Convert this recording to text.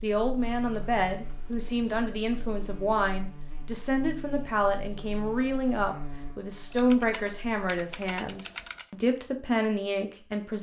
The old man on the bed, who seemed under the influence of wine, descended from the pallet and came reeling up, with a stone breaker's hammer in his hand. He dipped the pen in the ink and presented